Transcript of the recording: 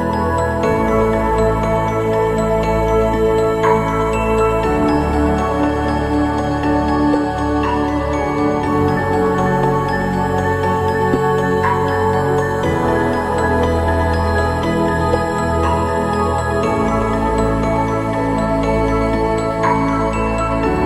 (no speech)